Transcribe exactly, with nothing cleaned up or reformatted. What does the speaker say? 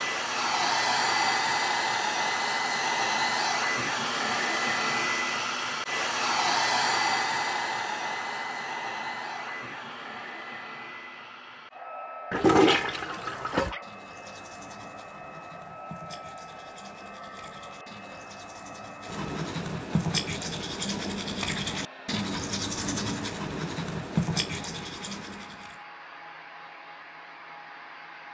(no speech)